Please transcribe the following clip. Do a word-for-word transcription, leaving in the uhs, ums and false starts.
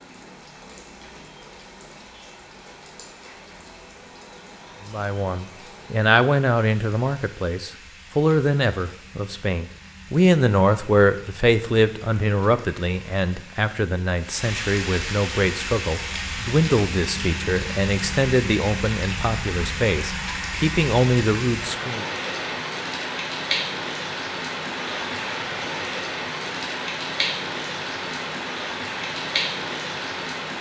By one, and I went out into the marketplace, fuller than ever of Spain. We in the north, where the faith lived uninterruptedly and, after the ninth century with no great struggle, dwindled this feature and extended the open and popular space, keeping only the rude school.